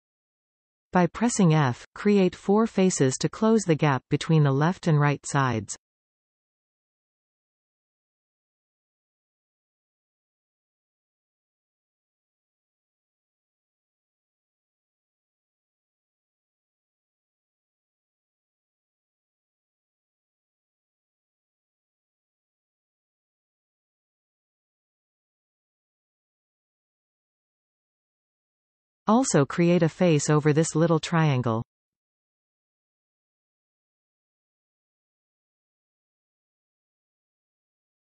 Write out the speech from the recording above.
By pressing F, create 4 faces to close the gap between the left and right sides. Also create a face over this little triangle.